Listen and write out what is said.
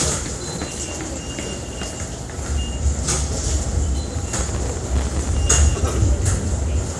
(no speech)